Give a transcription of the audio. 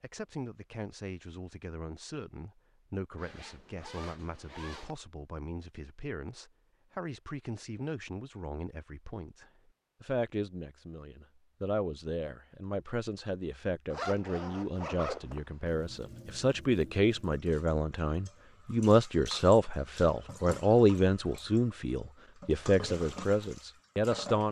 Accepting that the Count's age was altogether uncertain, no correctness of guess on that matter being possible by means of his appearance, Harry's preconceived notion was wrong in every point. The fact is, Maximilian, that I was there, and my presence had the effect of rendering you unjust in your comparison. If such be the case, my dear Valentine, you must yourself have felt, or at all events will soon feel, the effects of his presence. Yet astonished